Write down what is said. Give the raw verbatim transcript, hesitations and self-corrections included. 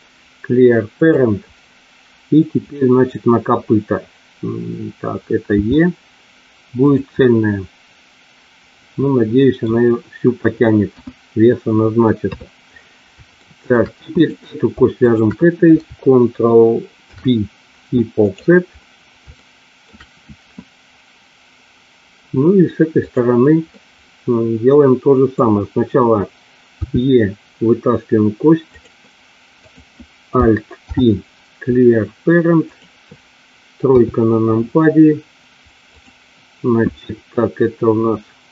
clear parent. И теперь, значит, на копыта. Так, это E будет цельная. Ну, надеюсь, она ее всю потянет. Веса назначится. Так, теперь эту кость свяжем к этой. контрол пи и offset. Ну и с этой стороны делаем то же самое. Сначала E вытаскиваем кость. Alt-P clear parent. Тройка на нампаде. Значит, так, это у нас